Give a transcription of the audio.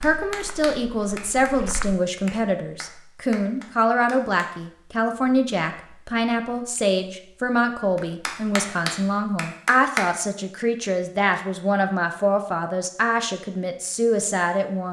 Herkimer still equals its several distinguished competitors: Coon, Colorado Blackie, California Jack, Pineapple, Sage, Vermont Colby, and Wisconsin Longhorn. I thought such a creature as that was one of my forefathers. I should commit suicide at once.